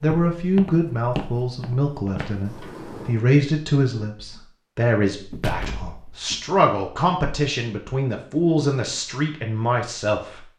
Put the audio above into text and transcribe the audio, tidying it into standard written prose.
There were a few good mouthfuls of milk left in it. He raised it to his lips. There is battle, struggle, competition between the fools in the street and myself.